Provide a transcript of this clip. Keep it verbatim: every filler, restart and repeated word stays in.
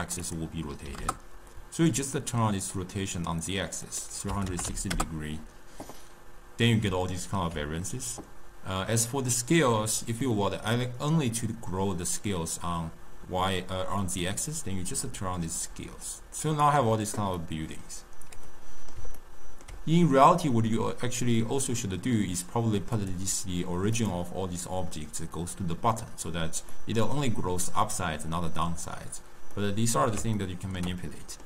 axis will be rotated. So you just turn its rotation on the axis, three hundred sixty degree. Then you get all these kind of variances. Uh, as for the scales, if you want only to grow the scales on y uh, on the axis, then you just turn on these scales. So now I have all these kind of buildings. In reality, what you actually also should do is probably put this the origin of all these objects that goes to the bottom, so that it only grows upsides, not the downsides. But these are the things that you can manipulate.